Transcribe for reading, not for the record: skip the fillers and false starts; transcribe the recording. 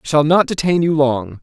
shall not detain you long.